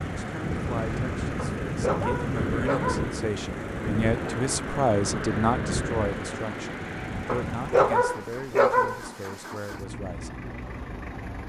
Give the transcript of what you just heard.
Dragonfly touched his face and gave him a burning sensation, and yet, to his surprise, it did not destroy destruction, though it knocked against the very region of his face where it was rising.